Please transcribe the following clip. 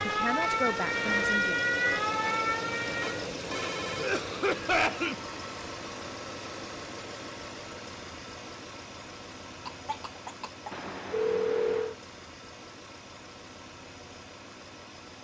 He cannot go back from his injury.